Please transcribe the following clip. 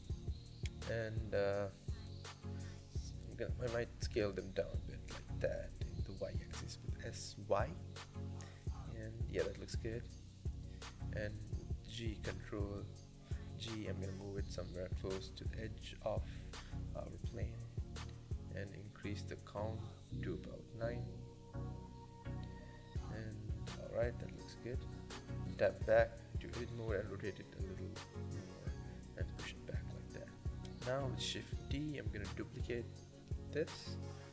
and I might scale them down a bit like that in the y-axis with SY, and yeah, that looks good. And G, Control G, I'm gonna move it somewhere close to the edge of our plane and increase the count to about 9. And alright, that looks good. Tap back to edit mode and rotate it a little more and push it back like that. Now with Shift D, I'm gonna duplicate this